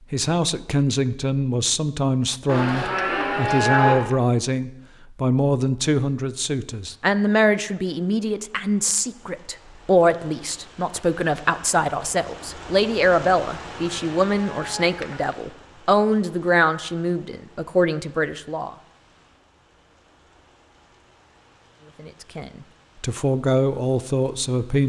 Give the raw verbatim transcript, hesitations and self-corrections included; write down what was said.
His house at Kensington was sometimes thronged at his hour of rising by more than two hundred suitors. And the marriage should be immediate and secret, or at least not spoken of outside ourselves. Lady Arabella, be she woman or snake or devil, owned the ground she moved in, according to British law, within its ken. To forego all thoughts of a penal